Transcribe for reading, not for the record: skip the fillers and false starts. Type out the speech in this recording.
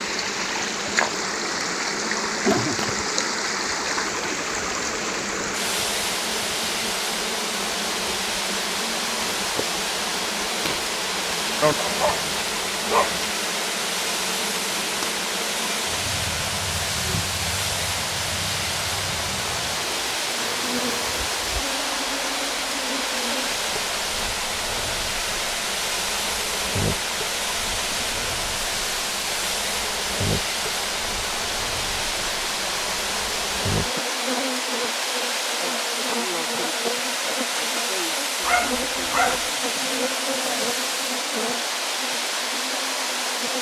(no speech)